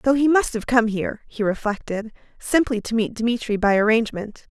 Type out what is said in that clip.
though he must have come here, he reflected, simply to meet Dmitri by arrangement.